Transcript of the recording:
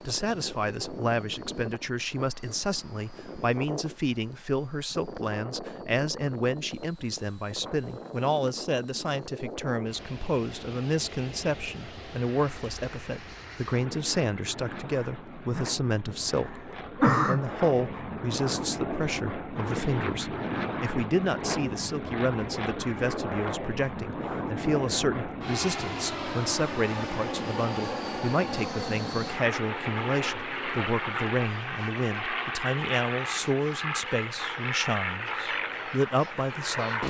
To satisfy this lavish expenditure she must incessantly, by means of feeding, fill her silk glands as and when she empties them by spinning. When all is said, the scientific term is composed of a misconception and a worthless epithet. The grains of sand are stuck together with a cement of silk, and the whole resists the pressure of the fingers. If we did not see the silky remnants of the two vestibules projecting, and feel a certain resistance when separating the parts of the bundle, we might take the thing for a casual accumulation, the work of the rain and the wind. The tiny animal soars in space and shines, lit up by the sun.